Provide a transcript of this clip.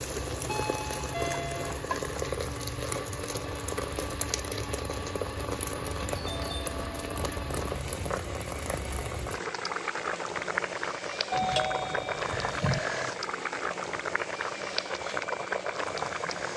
(no speech)